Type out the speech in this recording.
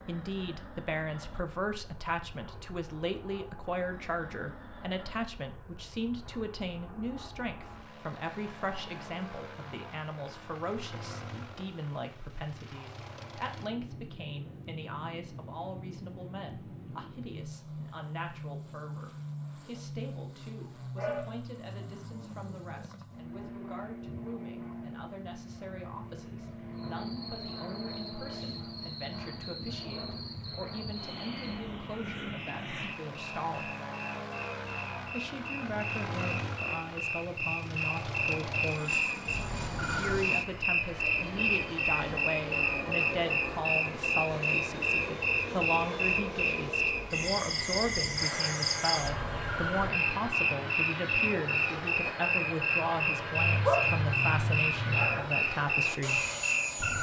Indeed, the Baron's perverse attachment to his lately acquired charger, an attachment which seemed to attain new strength from every fresh example of the animal's ferocious and demon-like propensities, at length became, in the eyes of all reasonable men, a hideous and unnatural fervour. His stable, too, was appointed at a distance from the rest, and with regard to grooming and other necessary offices, none but the owner in person had ventured to officiate, or even to enter the enclosure of that particular stall. As she drew back her head, her eyes fell upon the knot-pulled cord. The fury of the tempest immediately died away, and a dead calm sullenly succeeded. The longer he gazed, the more absorbing became the spell, the more impossible did it appear that he could ever withdraw his glance from the fascination of that tapestry.